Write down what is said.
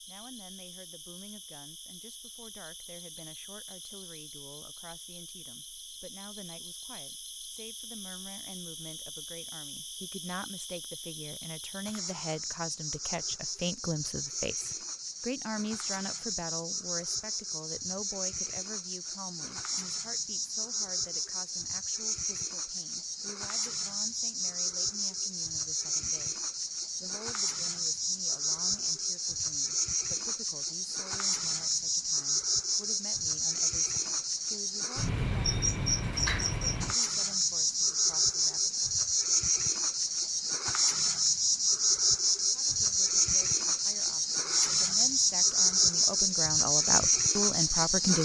Now and then they heard the booming of guns, and just before dark there had been a short artillery duel across the Antietam. But now the night was quiet, save for the murmur and movement of a great army. He could not mistake the figure, and a turning of the head caused him to catch a faint glimpse of the face. Great armies drawn up for battle were a spectacle that no boy could ever view calmly, and his heart beat so hard that it caused him actual physical pain. We arrived at Vaughan St. Mary late in the afternoon of the second day. The whole of the journey was to me a long and tearful dream, but difficulties, sorely encountered at such a time, would have met me on every side. He was resolved to go back to the southern forces across the Rapids. Cottages were prepared for the higher officers, with the men stacked arms in the open ground all about. Cool and proper conditions.